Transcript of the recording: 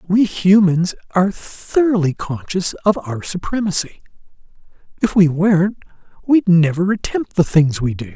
We humans are thoroughly conscious of our supremacy. If we weren't, we'd never attempt the things we do.